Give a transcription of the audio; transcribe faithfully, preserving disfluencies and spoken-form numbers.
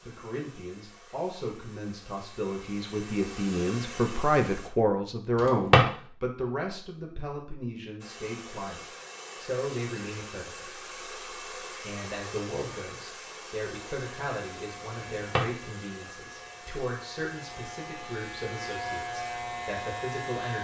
The Corinthians also commenced hostilities with the Athenians for private quarrels of their own, but the rest of the Peloponnesians stayed quiet. So they remain equivocal. And as the world goes, their equivocality is one of their great conveniences towards certain specific groups of associates, that the physical energy